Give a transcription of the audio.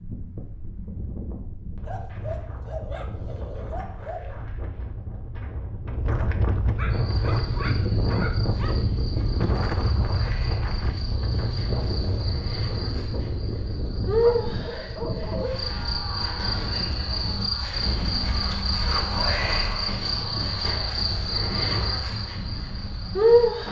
(no speech)